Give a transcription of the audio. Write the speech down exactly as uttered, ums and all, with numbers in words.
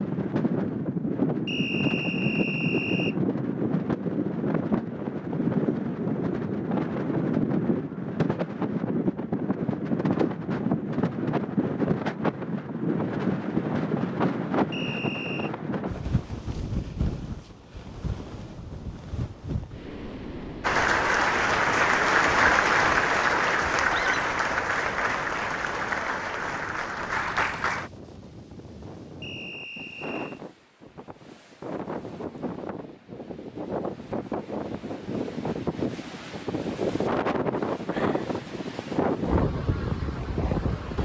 (no speech)